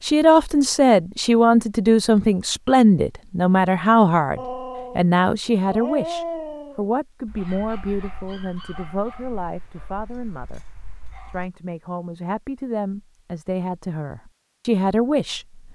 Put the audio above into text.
She had often said she wanted to do something splendid, no matter how hard, and now she had her wish. For what could be more beautiful than to devote her life to father and mother, trying to make home as happy to them as they had to her. She had her wish.